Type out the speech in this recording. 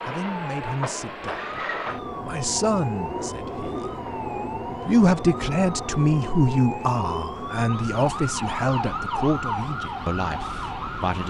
Having made him sit down, "My son," said he, "you have declared to me who you are, and the office you held at the court of Egypt." "Your life, but it